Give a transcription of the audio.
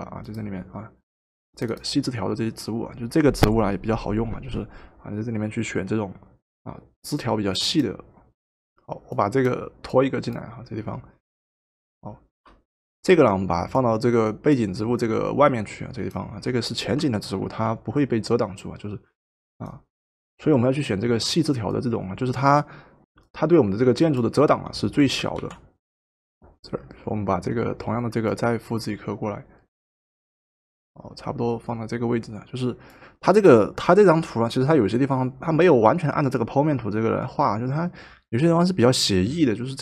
啊，就这里面啊，这个细枝条的这些植物啊，就是这个植物啊也比较好用啊，就是啊在这里面去选这种啊枝条比较细的。好，我把这个拖一个进来哈，这地方。好，这个呢我们把它放到这个背景植物这个外面去啊，这个地方啊，这个是前景的植物，它不会被遮挡住啊，就是啊，所以我们要去选这个细枝条的这种啊，就是它对我们的这个建筑的遮挡啊是最小的。这儿，我们把这个同样的这个再复制一颗过来，哦，差不多放在这个位置呢。就是它这张图啊，其实它有些地方它没有完全按照这个剖面图这个来画，就是它有些地方是比较写意的，就是